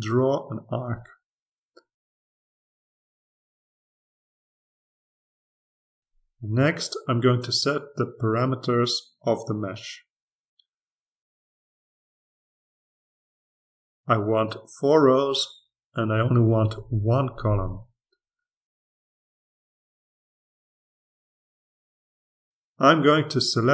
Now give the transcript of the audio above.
Draw an arc. Next, I'm going to set the parameters of the mesh. I want 4 rows and I only want 1 column. I'm going to select